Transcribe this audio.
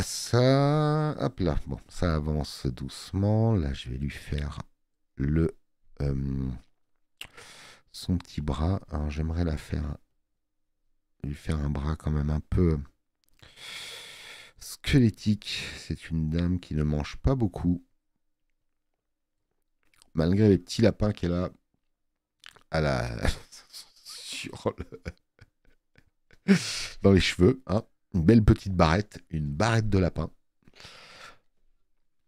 ça. Hop là. Bon, ça avance doucement. Là, je vais lui faire son petit bras. Alors, j'aimerais lui faire un bras quand même un peu squelettique. C'est une dame qui ne mange pas beaucoup. Malgré les petits lapins qu'elle a dans les cheveux, hein. Une belle petite barrette, une barrette de lapin.